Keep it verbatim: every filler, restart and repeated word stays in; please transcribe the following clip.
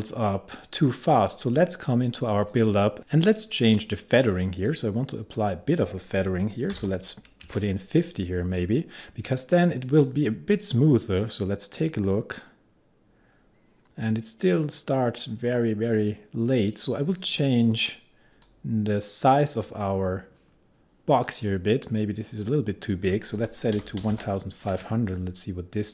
up too fast. So let's come into our build up and let's change the feathering here. So I want to apply a bit of a feathering here. So let's put in fifty here maybe, because then it will be a bit smoother. So let's take a look. And it still starts very, very late. So I will change the size of our box here a bit. Maybe this is a little bit too big. So let's set it to one thousand five hundred. Let's see what this